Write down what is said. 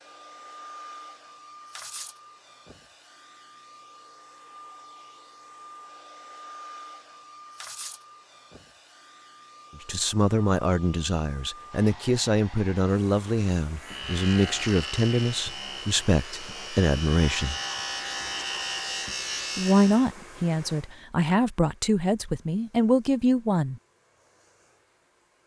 To smother my ardent desires, and the kiss I imprinted on her lovely hand was a mixture of tenderness, respect, and admiration. "Why not?" he answered. "I have brought 2 heads with me, and will give you 1.